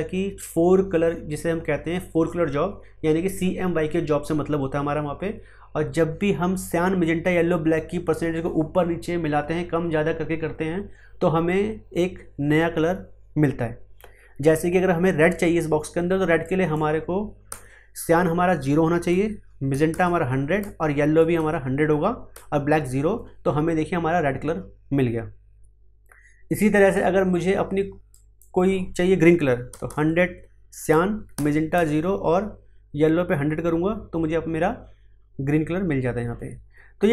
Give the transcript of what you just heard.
कि 4 कलर जिसे हम कहते हैं 4 कलर जॉब, यानी कि CMY के जॉब से मतलब होता है हमारा वहाँ पे। और जब भी हम सियान मैजेंटा येलो ब्लैक की परसेंटेज को ऊपर नीचे मिलाते हैं, कम ज़्यादा करके करते हैं, तो हमें एक नया कलर मिलता है। जैसे कि अगर हमें रेड चाहिए इस बॉक्स के अंदर, तो रेड के लिए हमारे को सियान हमारा 0 होना चाहिए, मैजेंटा हमारा 100 और येलो भी हमारा 100 होगा और ब्लैक 0, तो हमें देखिए हमारा रेड कलर मिल गया। इसी तरह से अगर मुझे अपनी कोई चाहिए ग्रीन कलर, तो 100 सियान, मैजेंटा 0 और येलो पे 100 करूँगा तो मुझे अब मेरा ग्रीन कलर मिल जाता है यहाँ पे।